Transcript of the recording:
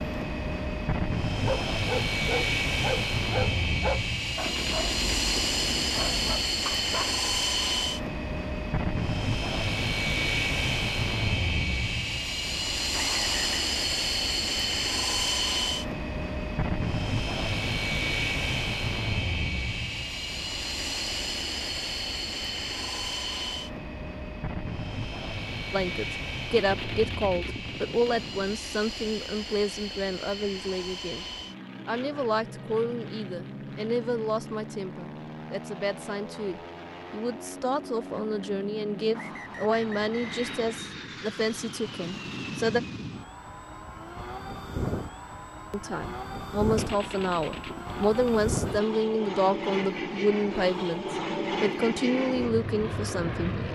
Blanket. Get up, get cold. But all at once, something unpleasant ran over his leg again. I never liked quarreling either. I never lost my temper. That's a bad sign too. He would start off on the journey and give away money just as the fancy took him. So that time, almost half an hour. More than once stumbling in the dark on the wooden pavement, but continually looking for something.